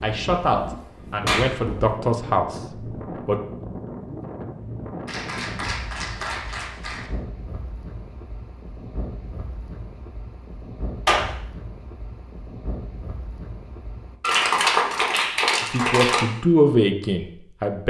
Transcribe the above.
I shot out and went for the doctor's house, but if it was to do over again, I bet